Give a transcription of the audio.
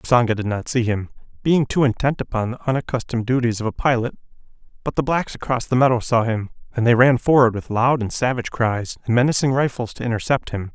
Tsonga did not see him, being too intent upon the unaccustomed duties of a pilot, but the blacks across the meadow saw him, and they ran forward with loud and savage cries and menacing rifles to intercept him.